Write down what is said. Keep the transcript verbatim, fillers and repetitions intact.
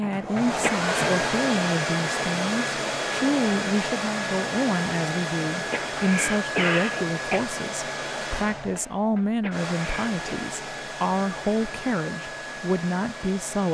had any sense or feeling of these things, surely we should not go on as we do, in such irregular courses, practice all manner of impieties. Our whole carriage would not be so